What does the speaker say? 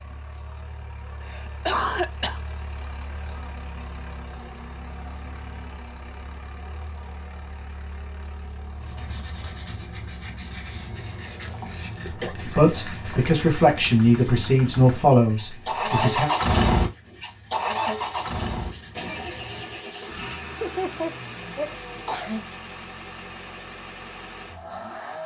But, because reflection neither precedes nor follows, it is